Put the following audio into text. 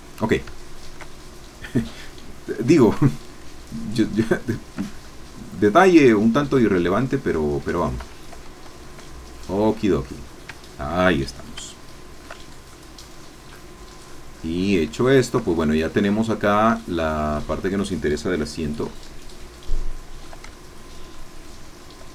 Ok. Digo, detalle un tanto irrelevante, pero vamos. Okidoki. Ahí estamos. Y hecho esto, pues bueno, ya tenemos acá la parte que nos interesa del asiento.